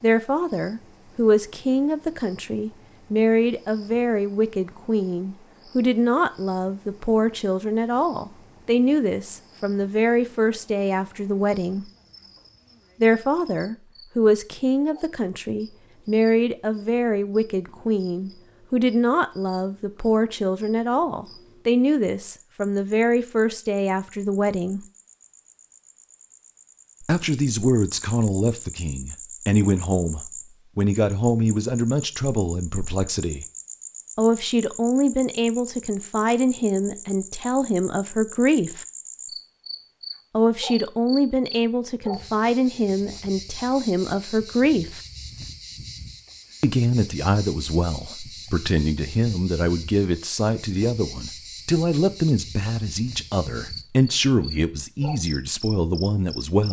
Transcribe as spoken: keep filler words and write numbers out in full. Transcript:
Their father, who was king of the country, married a very wicked queen, who did not love the poor children at all. They knew this from the very first day after the wedding. Their father, who was king of the country, married a very wicked queen, who did not love the poor children at all. They knew this from the very first day after the wedding. After these words, Conall left the king, and he went home. When he got home, he was under much trouble and perplexity. Oh, if she'd only been able to confide in him and tell him of her grief! Oh, if she'd only been able to confide in him and tell him of her grief! It began at the eye that was well, pretending to him that I would give its sight to the other one, till I left them as bad as each other, and surely it was easier to spoil the one that was well